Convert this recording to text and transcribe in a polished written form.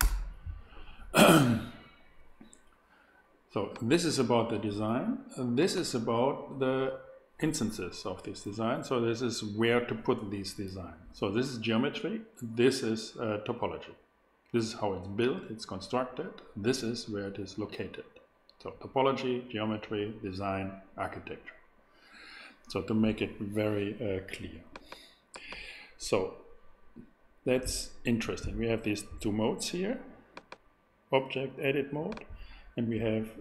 So this is about the design, and this is about the instances of this design. So this is where to put these designs. So this is geometry, this is topology. This is how it's built, it's constructed, this is where it is located. So topology, geometry, design, architecture. So to make it very clear. So that's interesting. We have these two modes here, object edit mode, and we have